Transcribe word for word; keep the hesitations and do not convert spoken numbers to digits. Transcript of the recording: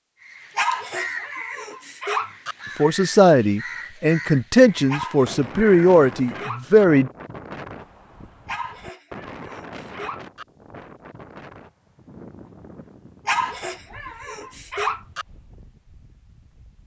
for society, and contentions for superiority varied.